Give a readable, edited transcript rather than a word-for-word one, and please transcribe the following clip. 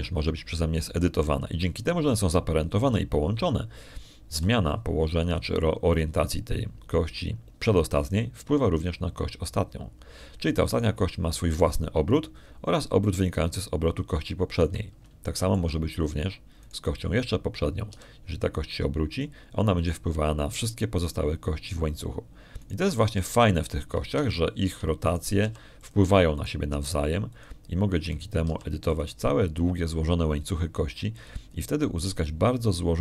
może być przeze mnie zedytowana. I dzięki temu, że one są zaparentowane i połączone, zmiana położenia czy orientacji tej kości przedostatniej wpływa również na kość ostatnią. Czyli ta ostatnia kość ma swój własny obrót oraz obrót wynikający z obrotu kości poprzedniej. Tak samo może być również z kością jeszcze poprzednią. Jeżeli ta kość się obróci, ona będzie wpływała na wszystkie pozostałe kości w łańcuchu. I to jest właśnie fajne w tych kościach, że ich rotacje wpływają na siebie nawzajem i mogę dzięki temu edytować całe długie, złożone łańcuchy kości i wtedy uzyskać bardzo złożone